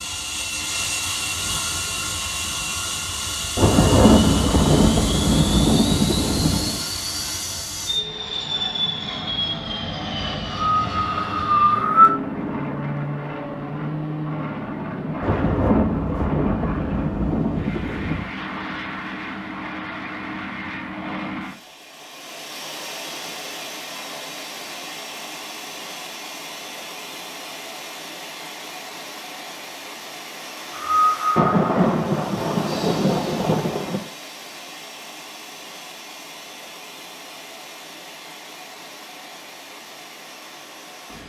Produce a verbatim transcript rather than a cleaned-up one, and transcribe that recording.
(no speech)